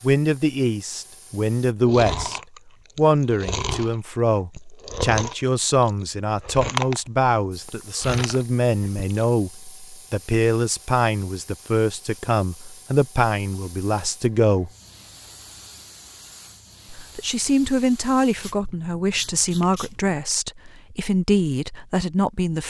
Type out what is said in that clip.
Wind of the east, wind of the west, wandering to and fro, chant your songs in our topmost boughs that the sons of men may know. The peerless pine was the first to come, and the pine will be last to go. That she seemed to have entirely forgotten her wish to see Margaret dressed, if indeed that had not been the